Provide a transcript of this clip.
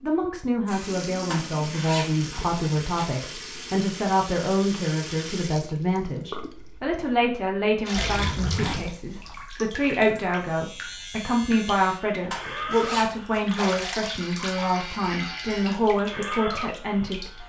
The monks knew how to avail themselves of all these popular topics, and to set out their own character to the best advantage. A little later, laden with bags and suitcases, the three Oakdale girls, accompanied by Elfrida, walked out of Wayne Hall as freshmen for the last time. In the hall, as the quartet entered,